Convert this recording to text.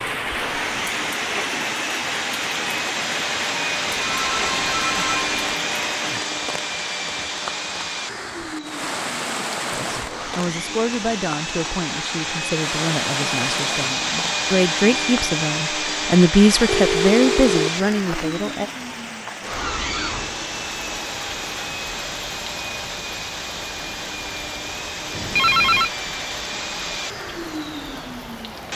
and was escorted by Dawn to a point which he considered the limit of his master's domain. He laid great heaps of them, and the bees were kept very busy running with the little